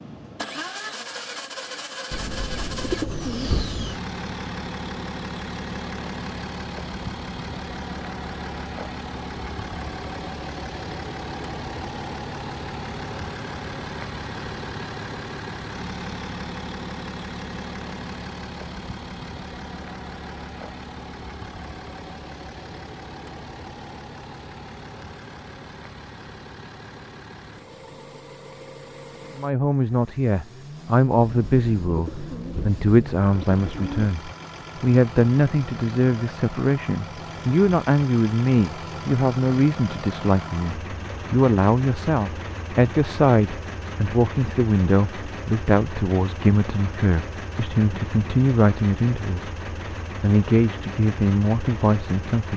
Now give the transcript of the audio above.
My home is not here. I'm of the busy world, and to its arms I must return. We have done nothing to deserve this separation. You are not angry with me. You have no reason to dislike me. You allow yourself. Edgar sighed, and walking to the window, looked out towards Gimmerton Kirk, wished him to continue writing at intervals, and engaged to give him what advice and comfort